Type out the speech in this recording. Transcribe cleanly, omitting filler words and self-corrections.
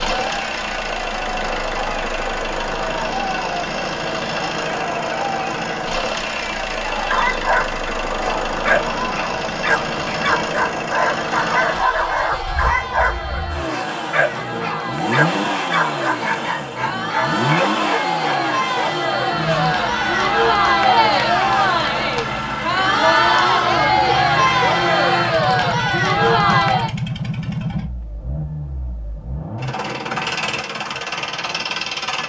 (no speech)